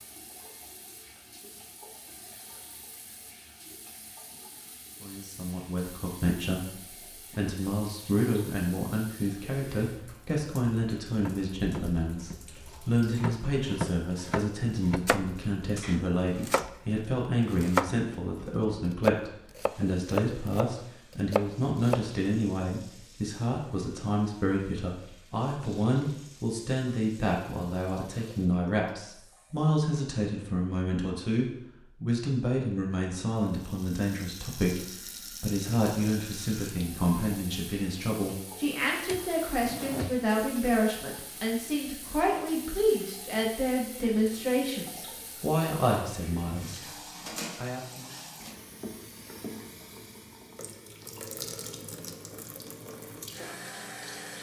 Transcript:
For his somewhat weathercock nature, and to Miles' ruder and more uncouth character, Gascoigne lent a tone of his gentler manners. Learned in his patron service as attendant upon the Countess and her ladies, he had felt angry and resentful at the Earl's neglect, and as days passed, and he was not noticed in any way, his heart was at times very bitter. I, for one, will stand thee back while thou art taking thy wraps. Miles hesitated for a moment or two. Wisdom bade him remain silent upon the dangerous topic, but his heart yearned for sympathy and companionship in his trouble. She answered their questions without embarrassment, and seemed quietly pleased at their demonstrations. Why, I, said Miles.